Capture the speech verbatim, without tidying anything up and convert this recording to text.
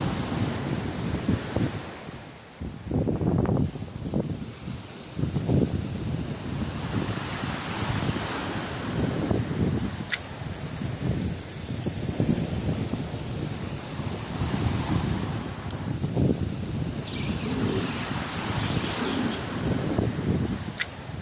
(no speech)